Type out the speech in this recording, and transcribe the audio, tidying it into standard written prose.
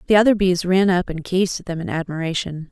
The other bees ran up and gazed at them in admiration.